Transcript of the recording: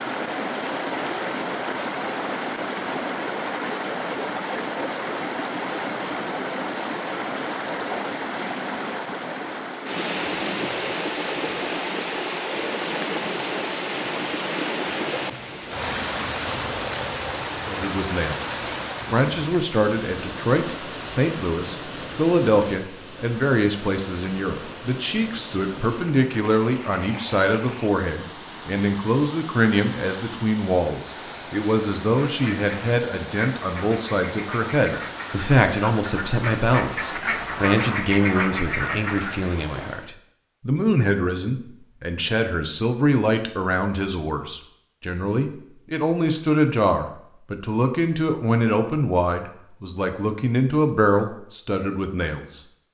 With mail. Branches were started at Detroit, St. Louis, Philadelphia, and various places in Europe. The cheeks stood perpendicularly on each side of the forehead and enclosed the cranium as between walls. It was as though she had had a dent on both sides of her head. In fact, it almost upset my balance. I entered the gaming rooms with an angry feeling in my heart. The moon had risen and shed her silvery light around his oars. Generally, it only stood ajar, but to look into it when it opened wide was like looking into a barrel studded with nails.